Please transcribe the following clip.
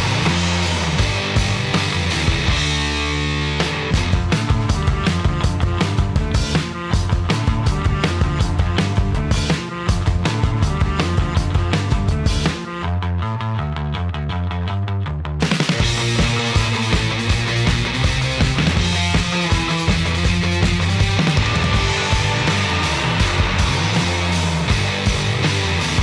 (no speech)